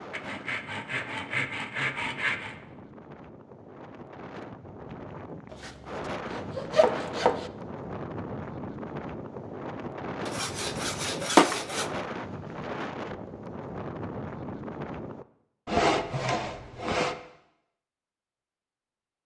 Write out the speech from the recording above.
(no speech)